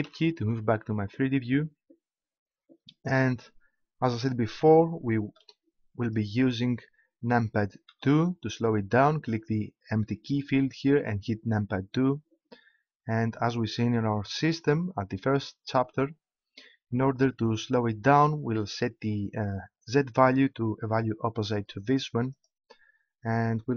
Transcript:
key to move back to my 3D view. And as I said before, we will be using numpad 2 to slow it down. Click the empty key field here and hit numpad 2. And as we've seen in our system at the first chapter, in order to slow it down, we'll set the Z value to a value opposite to this one, and we'll